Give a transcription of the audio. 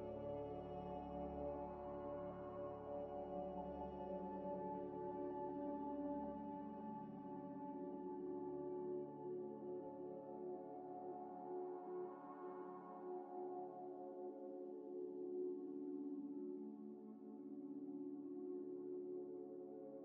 (no speech)